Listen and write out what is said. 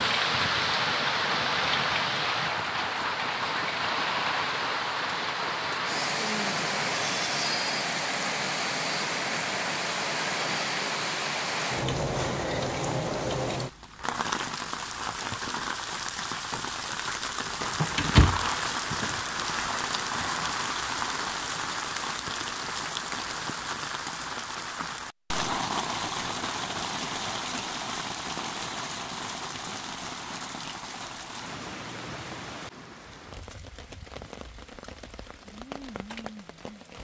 (no speech)